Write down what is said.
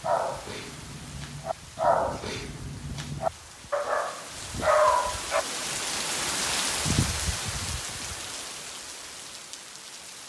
(no speech)